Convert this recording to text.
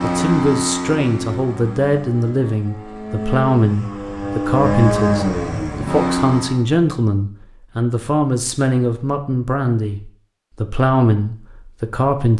The timbers strain to hold the dead and the living, the ploughmen, the carpenters, the fox-hunting gentlemen, and the farmers smelling of mutton brandy. The ploughmen, the carpenters,